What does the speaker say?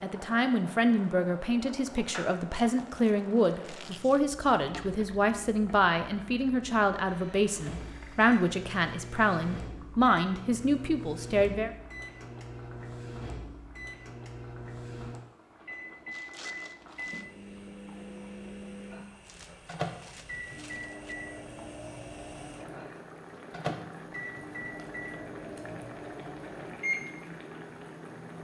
At the time when Frendenberger painted his picture of the peasant clearing wood before his cottage with his wife sitting by and feeding her child out of a basin, round which a cat is prowling, mind, his new pupil stared very...